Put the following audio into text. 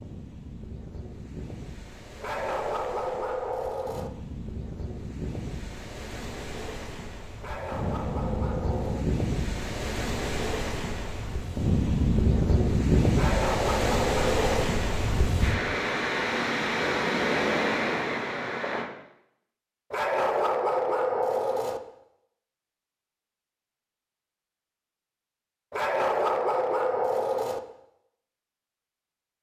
(no speech)